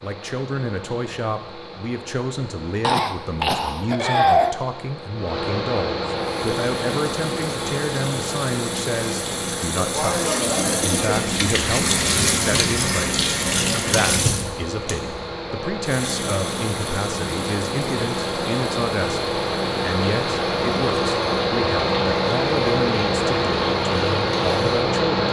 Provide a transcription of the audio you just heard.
Like children in a toy shop, we have chosen to live with the most amusing of talking and walking dolls, without ever attempting to tear down the sign which says, "Do not touch." In fact, we have helped set it in place. That is a pity. The pretense of incapacity is impudent in its audacity, and yet it works. We help that all a woman needs to do to learn all about children